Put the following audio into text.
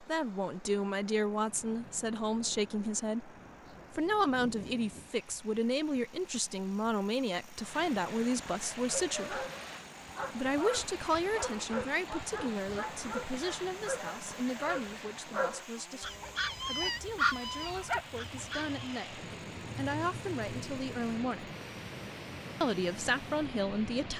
That won't do, my dear Watson, said Holmes, shaking his head. For no amount of itty fix would enable your interesting monomaniac to find out where these busts were situated. But I wish to call your attention very particularly to the position of this house in the garden of which the bust was described. A great deal of my journalistic work is done at night, and I often write until the early morning. The of Saffron Hill and the